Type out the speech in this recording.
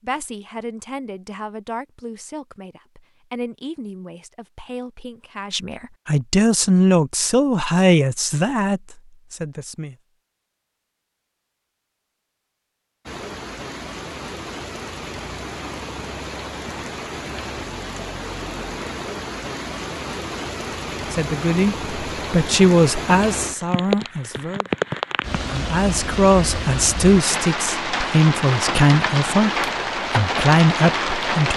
Bessie had intended to have a dark blue silk made up and an evening waist of pale pink cashmere. "It doesn't look so high as that," said the smith. Said the goody, but she was as sour as Verb and as cross as 2 sticks came for his kind offer and climbed up